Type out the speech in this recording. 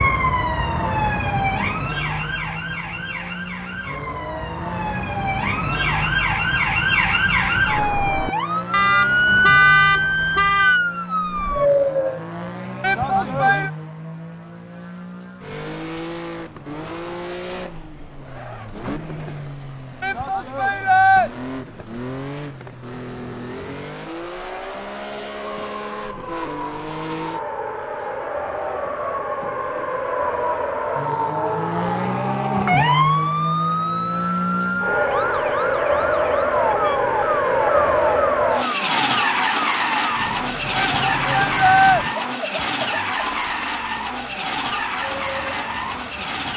(no speech)